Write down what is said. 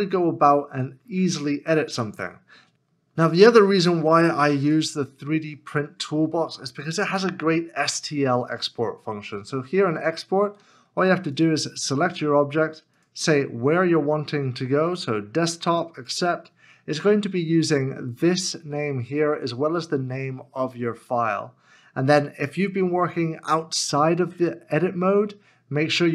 go about and easily edit something. Now, the other reason why I use the 3D Print Toolbox is because it has a great STL export function. So here in export, all you have to do is select your object, say where you're wanting to go, so desktop, accept. It's going to be using this name here as well as the name of your file. And then if you've been working outside of the edit mode, make sure